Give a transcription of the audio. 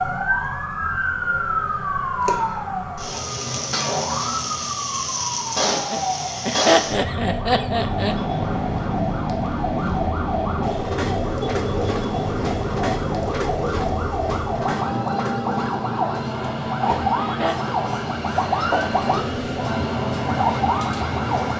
(no speech)